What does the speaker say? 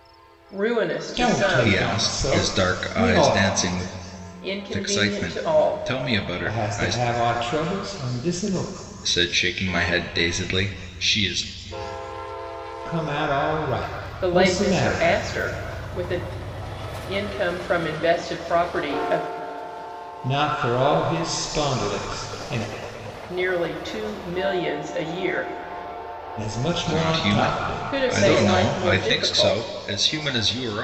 Ruinous to some. He asked, his dark eyes dancing with excitement. Tell me about her. I said, shaking my head dazedly. She is... Come out all right. The late Mr. Astor, with an income from invested property of... Not for all his spondulics in it. Nearly $2 million a year. As much more on top of it. I don't know. I think so. As human as you or